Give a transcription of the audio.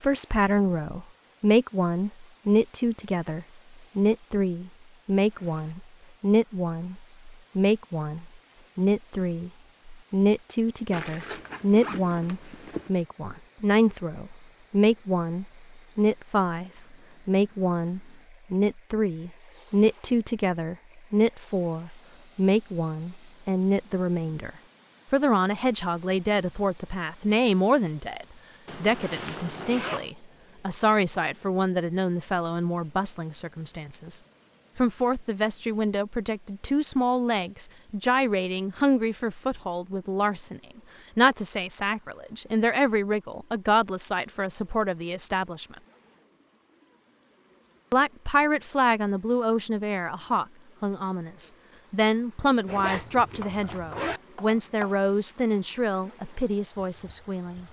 First pattern row, make 1, knit 2 together, knit 3, make 1, knit 1, make 1, knit 3, knit 2 together, knit 1, make 1. 9th row, make 1, knit 5, make 1, knit 3, knit 2 together, knit 4, make 1, and knit the remainder. Further on, a hedgehog lay dead athwart the path, nay, more than dead, decadent distinctly, a sorry sight for one that had known the fellow in more bustling circumstances. From forth the vestry window projected 2 small legs, gyrating, hungry for foothold, with larceny, not to say sacrilege, in their every wriggle, a godless sight for a support of the establishment. Black pirate flag on the blue ocean of air, a hawk, hung ominous. Then, plummet-wise, dropped to the hedgerow, whence there rose, thin and shrill, a piteous voice of squealing.